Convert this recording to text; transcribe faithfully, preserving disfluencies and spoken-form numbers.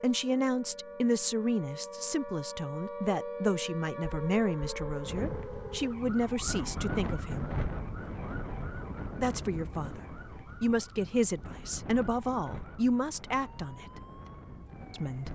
and she announced in the serenest, simplest tone that, though she might never marry Mister Rozier, she would never cease to think of him. That's for your father. You must get his advice, and above all, you must act on it.